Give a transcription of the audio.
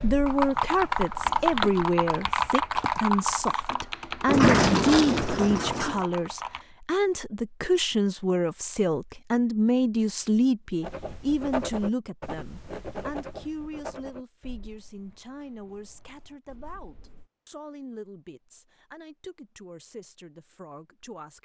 There were carpets everywhere, thick and soft, and of deep, rich colors, and the cushions were of silk and made you sleepy even to look at them, and curious little figures in china were scattered about, all in little bits, and I took it to our sister the frog to ask